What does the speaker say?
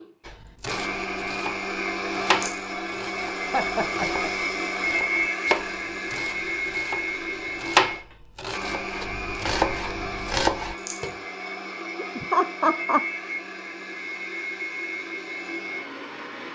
(no speech)